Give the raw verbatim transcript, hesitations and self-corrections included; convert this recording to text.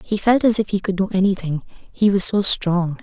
He felt as if he could do anything. He was so strong.